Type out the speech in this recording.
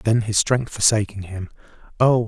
then his strength forsaking him. "Oh,